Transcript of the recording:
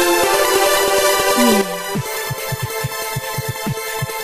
(no speech)